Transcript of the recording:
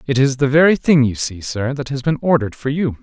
"It is the very thing, you see, sir, that has been ordered for you."